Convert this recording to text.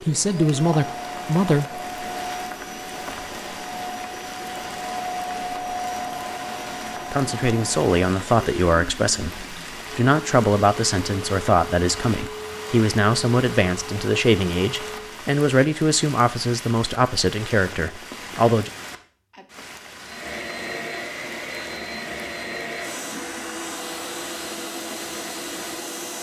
He said to his mother, "Mother, concentrating solely on the thought that you are expressing. Do not trouble about the sentence or thought that is coming." He was now somewhat advanced into the shaving age, and was ready to assume offices the most opposite in character, although